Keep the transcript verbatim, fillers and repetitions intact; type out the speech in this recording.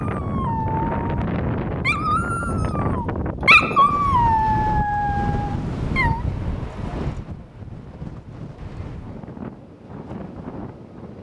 (no speech)